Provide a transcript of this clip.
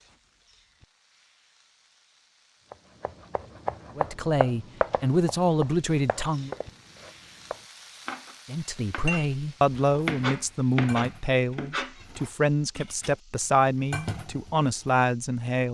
Wet clay, and with its all-obliterated tongue, gently pray. Ludlow amidst the moonlight pale, to friends kept step beside me, to honest lads and hale.